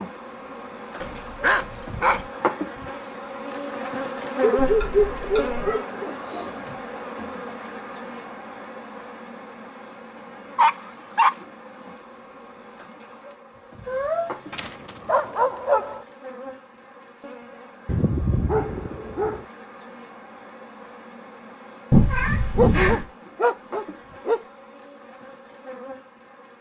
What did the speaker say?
(no speech)